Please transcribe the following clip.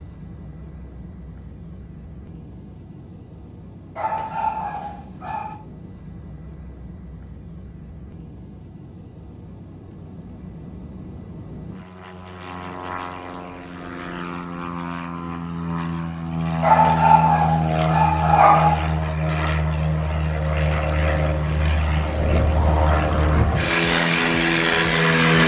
(no speech)